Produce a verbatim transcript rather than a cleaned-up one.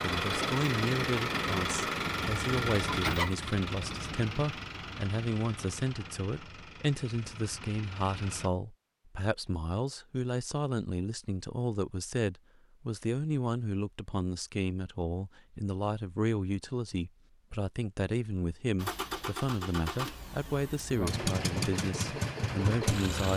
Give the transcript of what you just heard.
The story yielded once, as he always did when his friend lost his temper, and having once assented to it, entered into the scheme heart and soul. Perhaps Miles, who lay silently listening to all that was said, was the only one who looked upon the scheme at all in the light of real utility, but I think that even with him, the fun of the matter outweighed the serious part of the business, and went from his eyes